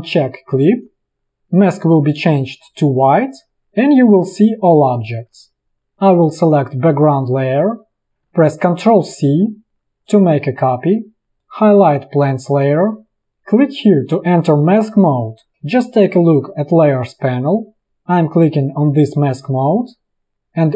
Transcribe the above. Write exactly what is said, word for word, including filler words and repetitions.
check clip, mask will be changed to white, and you will see all objects. I will select background layer, press control C to make a copy, highlight plants layer, click here to enter mask mode. Just take a look at layers panel. I'm clicking on this mask mode, and